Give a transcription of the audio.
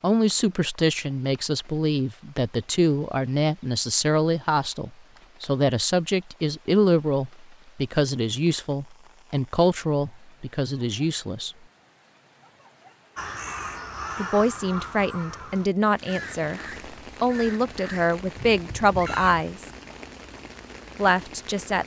Only superstition makes us believe that the two are not necessarily hostile, so that a subject is illiberal because it is useful, and cultural because it is useless. The boy seemed frightened and did not answer, only looked at her with big, troubled eyes. Left just at